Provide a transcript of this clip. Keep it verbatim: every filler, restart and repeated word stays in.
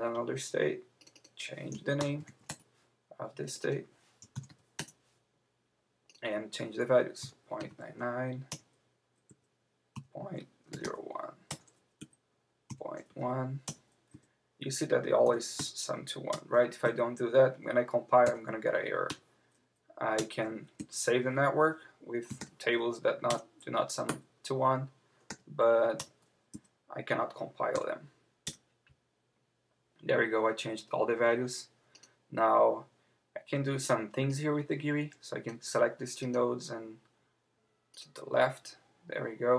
another state, change the name of this state, and change the values, zero point nine nine, zero point zero one, zero point one. You see that they always sum to one, right? If I don't do that, when I compile, I'm going to get an error. I can save the network with tables that not do not sum to one, but I cannot compile them. There we go, I changed all the values. Now I can do some things here with the G U I, so I can select these two nodes and to the left, there we go.